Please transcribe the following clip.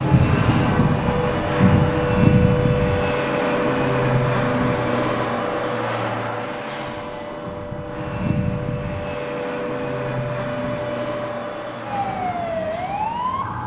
(no speech)